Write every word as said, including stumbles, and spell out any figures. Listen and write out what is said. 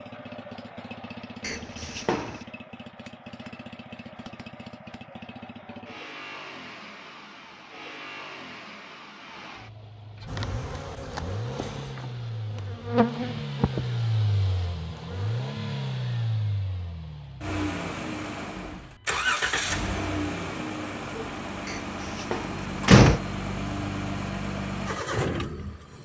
(no speech)